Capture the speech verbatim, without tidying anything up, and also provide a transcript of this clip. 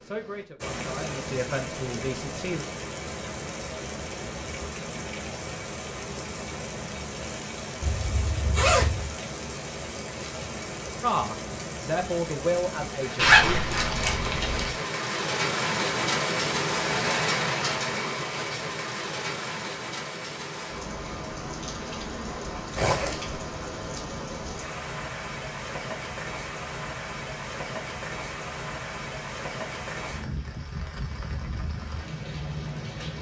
So great at one time was the offence for indecency. Ah, therefore the will as agency.